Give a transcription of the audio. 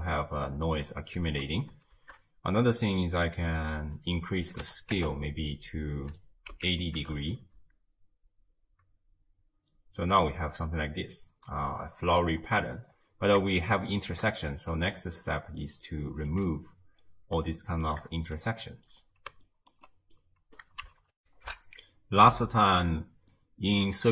have noise accumulating. Another thing is I can increase the scale maybe to 80 degrees. So now we have something like this, a flowery pattern. But we have intersections. So next step is to remove all these kind of intersections. Last time in